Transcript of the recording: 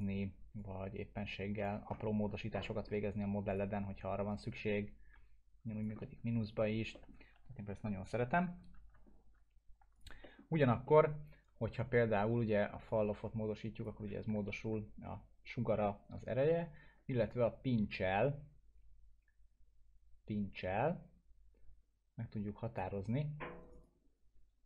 vagy éppenséggel apró módosításokat végezni a modelleden, hogyha arra van szükség. Ugyanúgy működik mínuszba is, én ezt nagyon szeretem. Ugyanakkor, hogyha például ugye a fall-offot módosítjuk, akkor ugye ez módosul a sugara, az ereje, illetve a pinch-el meg tudjuk határozni